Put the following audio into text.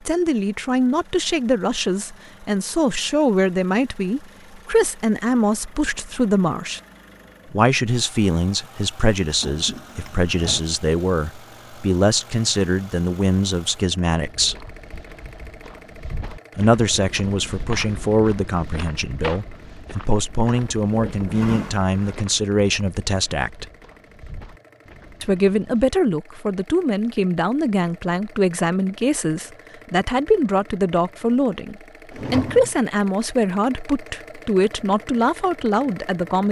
stealthily trying not to shake the rushes and so show where they might be, Chris and Amos pushed through the marsh. Why should his feelings, his prejudices, if prejudices they were, be less considered than the whims of schismatics? Another section was for pushing forward the comprehension bill and postponing to a more convenient time the consideration of the Test Act. Were given a better look, for the two men came down the gangplank to examine cases that had been brought to the dock for loading. And Chris and Amos were hard put to it not to laugh out loud at the comic